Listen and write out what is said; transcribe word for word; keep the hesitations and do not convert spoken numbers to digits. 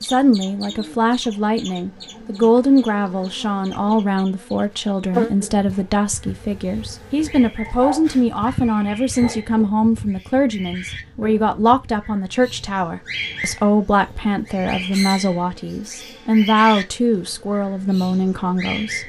Suddenly, like a flash of lightning, the golden gravel shone all round the four children instead of the dusky figures. "He's been a proposing to me off and on ever since you come home from the clergyman's, where you got locked up on the church tower. O Black Panther of the Mazawatis, and thou too, Squirrel of the moaning Congos.